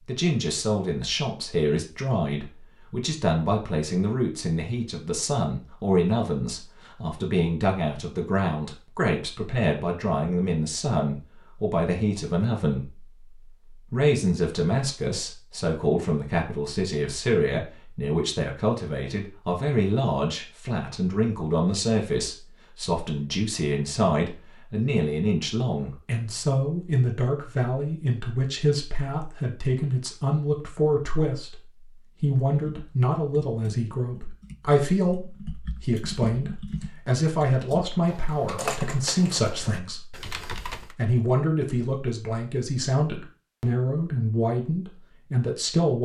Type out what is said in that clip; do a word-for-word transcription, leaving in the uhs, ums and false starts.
The ginger sold in the shops here is dried, which is done by placing the roots in the heat of the sun or in ovens after being dug out of the ground. Grapes prepared by drying them in the sun or by the heat of an oven. Raisins of Damascus, so called from the capital city of Syria, near which they are cultivated, are very large, flat and wrinkled on the surface, soft and juicy inside, and nearly an inch long. And so, in the dark valley into which his path had taken its unlooked-for twist, he wondered not a little as he groped. "I feel," he explained, "as if I had lost my power to conceive such things." And he wondered if he looked as blank as he sounded, narrowed and widened, and that still